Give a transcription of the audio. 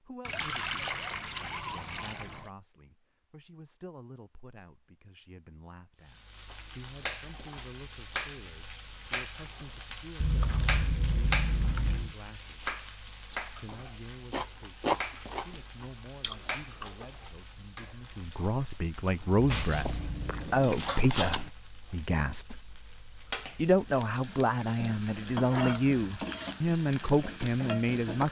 Who else would it be?" Then, rather crossly, for she was still a little put out because she had been laughed at. She had something the look of sailors who are accustomed to steering with green glasses. Thénardier was a coach. He looked no more like beautiful Redcoat than did Mrs. Grosbeak like Rosebreast. "Oh, Peter," he gasped, "you don't know how glad I am that it is only you." Then coaxed him and made as much